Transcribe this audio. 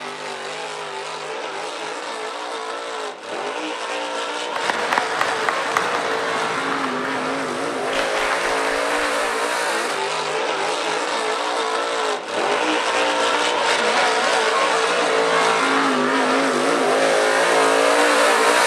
(no speech)